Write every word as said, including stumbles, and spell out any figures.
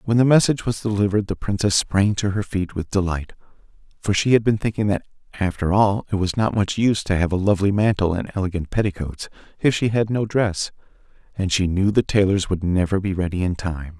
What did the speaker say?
When the message was delivered, the princess sprang to her feet with delight, for she had been thinking that, after all, it was not much use to have a lovely mantle and elegant petticoats if she had no dress, and she knew the tailors would never be ready in time.